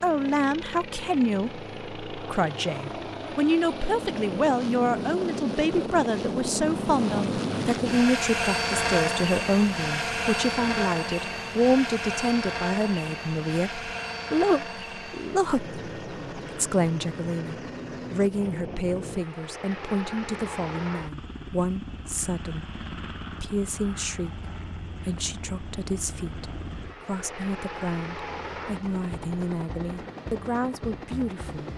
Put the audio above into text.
"Oh, ma'am, how can you?" cried Jane, "when you know perfectly well you're our own little baby brother that we're so fond of." Pecorino tripped up the stairs to her own room, which she found lighted, warmed and attended by her maid, Maria. "Look, look!" exclaimed Jacqueline, wringing her pale fingers and pointing to the falling man. One sudden, piercing shriek, and she dropped at his feet, grasping at the ground and writhing in agony. The grounds were beautiful,